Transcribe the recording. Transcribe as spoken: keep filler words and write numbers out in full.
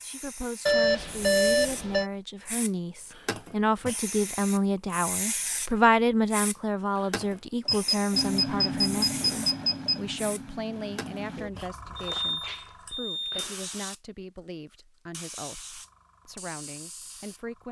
She proposed terms for the immediate marriage of her niece and offered to give Emily a dower, provided Madame Clairval observed equal terms on the part of her nephew. We showed plainly, and after investigation, proved that he was not to be believed on his oath, surroundings, and frequent